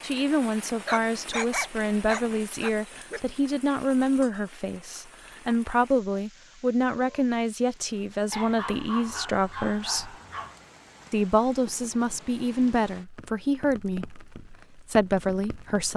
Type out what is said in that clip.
She even went so far as to whisper in Beverly's ear that he did not remember her face, and probably would not recognize Yetive as one of the eavesdroppers. "The Baldoses must be even better, for he heard me," said Beverly, herself.